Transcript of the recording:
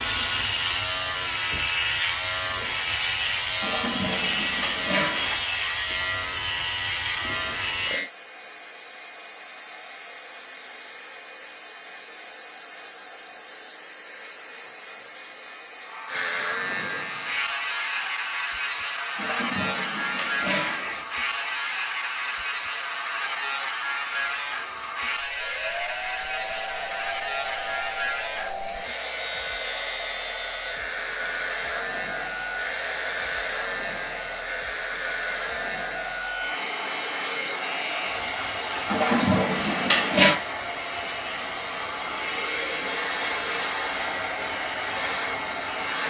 (no speech)